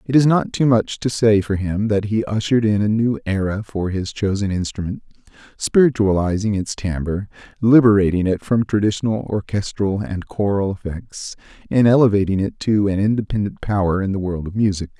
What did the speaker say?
It is not too much to say for him that he ushered in a new era for his chosen instrument, spiritualizing its timbre, liberating it from traditional orchestral and choral effects, and elevating it to an independent power in the world of music.